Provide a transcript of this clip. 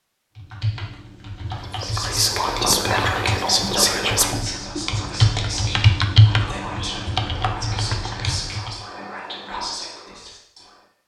(no speech)